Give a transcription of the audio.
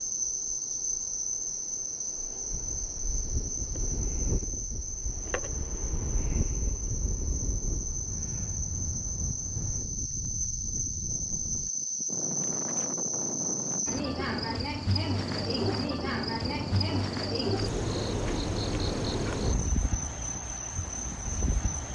(no speech)